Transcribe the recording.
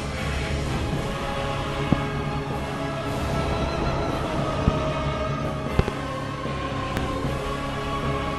(no speech)